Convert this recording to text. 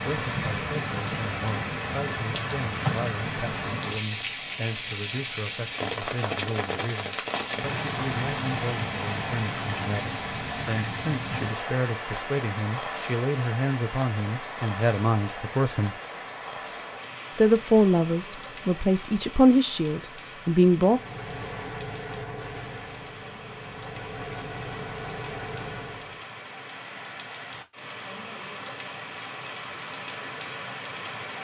Working by cycles is 1. Try to explain why attachment to women tends to reduce your affection concerning behavioral reasons, but she sees lightning bolting away turning from genetic. And since she despaired of persuading him, she laid her hands upon him, and had a mind to force him. So the 4 lovers were placed each upon his shield, and being brought